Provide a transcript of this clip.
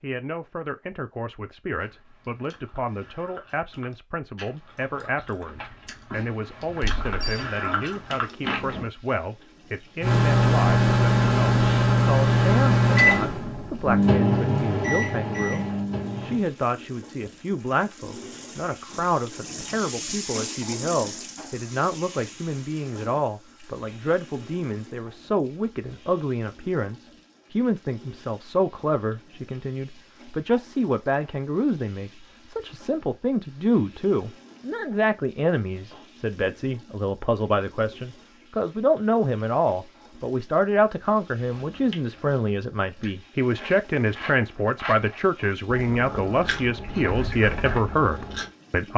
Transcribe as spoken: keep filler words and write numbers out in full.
He had no further intercourse with spirits, but lived upon the total abstinence principle ever afterwards, and it was always said of him that he knew how to keep Christmas well, if any man's life was at his own. So Sam, said Dot, the black man couldn't be the real Kangaroo. She had thought she would see a few black folk, not a crowd of such terrible people as she beheld. They did not look like human beings at all, but like dreadful demons. They were so wicked and ugly in appearance. Humans think themselves so clever, she continued, but just see what bad kangaroos they make. Such a simple thing to do, too. Not exactly enemies, said Betsy, a little puzzled by the question, because we don't know him at all, but we started out to conquer him, which isn't as friendly as it might be. He was checked in his transports by the churches ringing out the lustiest peals he had ever heard.